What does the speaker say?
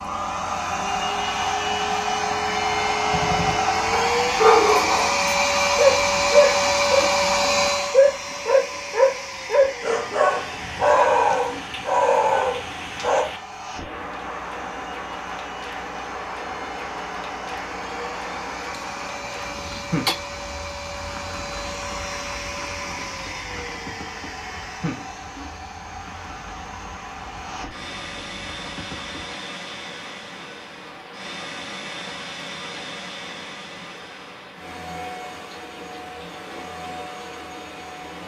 (no speech)